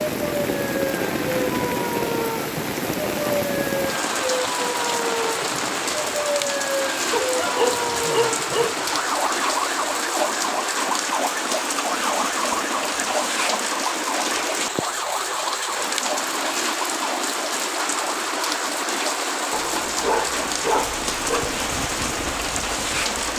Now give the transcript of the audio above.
(no speech)